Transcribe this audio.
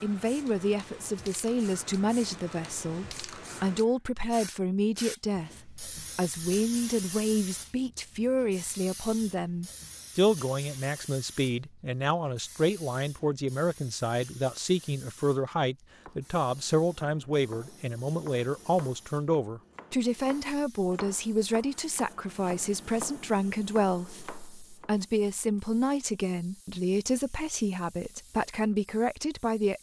In vain were the efforts of the sailors to manage the vessel, and all prepared for immediate death, as wind and waves beat furiously upon them. Still going at maximum speed, and now on a straight line towards the American side without seeking a further height, the Taube several times wavered, and a moment later almost turned over. To defend her borders he was ready to sacrifice his present rank and wealth, and be a simple knight again. It is a petty habit that can be corrected by the